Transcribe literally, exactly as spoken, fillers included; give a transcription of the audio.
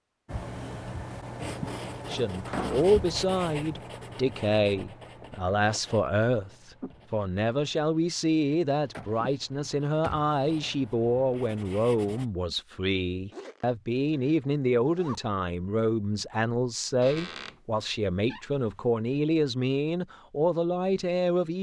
Shouldn't fall beside decay. Alas for earth, for never shall we see that brightness in her eyes she bore when Rome was free. Have been even in the olden time, Rome's annals say, whilst she a matron of Cornelia's mien, or the light air of